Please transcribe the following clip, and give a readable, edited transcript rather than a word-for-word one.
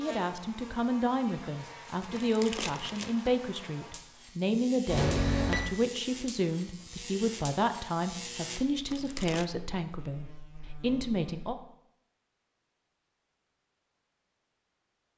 He had asked him to come and dine with them after the old fashion in Baker Street, naming a day as to which she presumed that he would by that time have finished his affairs at Tankerville, intimating